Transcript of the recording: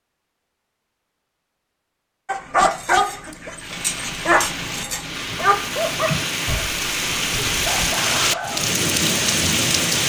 (no speech)